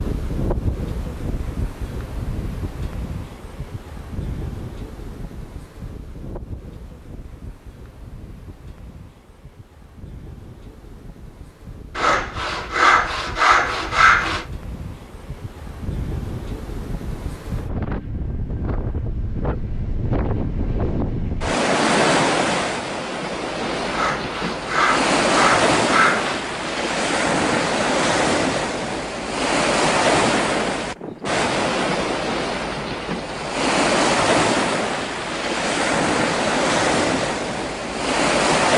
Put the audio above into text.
(no speech)